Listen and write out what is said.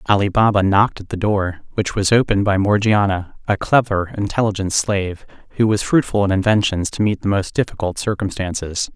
Ali Baba knocked at the door, which was opened by Morgiana, a clever, intelligent slave, who was fruitful in inventions to meet the most difficult circumstances.